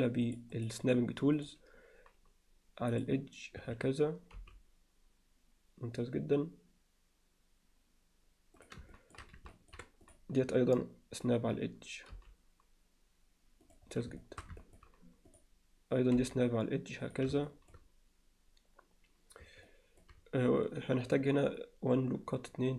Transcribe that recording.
بالسنابنج تولز على الإدج هكذا. ممتاز جدا. ديت أيضا سناب على الإدج. ممتاز جدا. أيضا دي سناب على الإدج هكذا. هنحتاج هنا 1 لوك كات 2